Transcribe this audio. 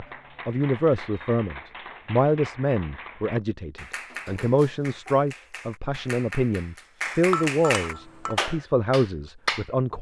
of universal ferment. Mildest men were agitated, and commotion, strife of passion and opinion filled the walls of peaceful houses with unqualified